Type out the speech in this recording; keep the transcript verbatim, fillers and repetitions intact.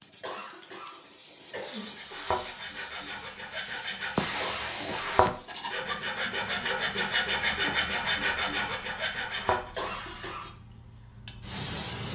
(no speech)